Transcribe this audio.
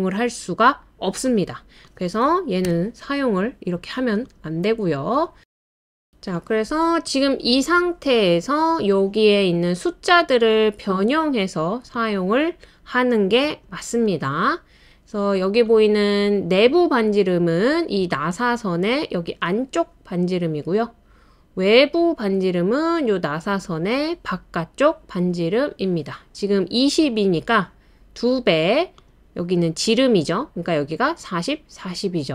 할 수가 없습니다. 그래서 얘는 사용을 이렇게 하면 안 되고요. 자, 그래서 지금 이 상태에서 여기에 있는 숫자들을 변형해서 사용을 하는 게 맞습니다. 그래서 여기 보이는 내부 반지름은 이 나사선의 여기 안쪽 반지름이고요. 외부 반지름은 이 나사선의 바깥쪽 반지름입니다. 지금 20이니까 2배, 여기는 지름이죠. 그러니까 여기가 40, 40이죠.